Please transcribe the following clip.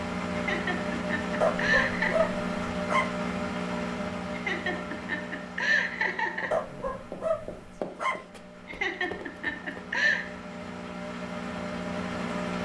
(no speech)